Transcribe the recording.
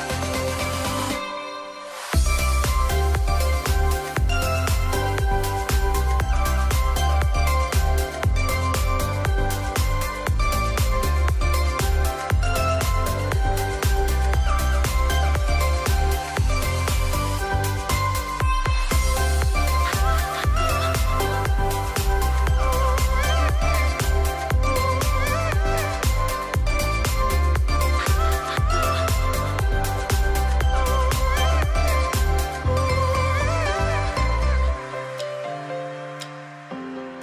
(no speech)